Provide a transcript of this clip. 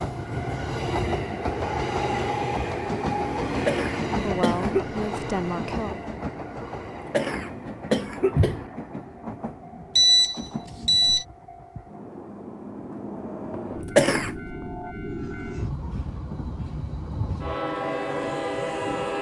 Well, with Denmark help.